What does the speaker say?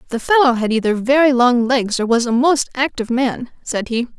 "The fellow had either very long legs or was a most active man," said he.